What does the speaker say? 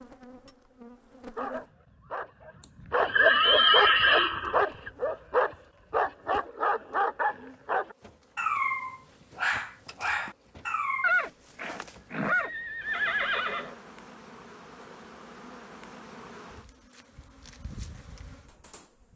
(no speech)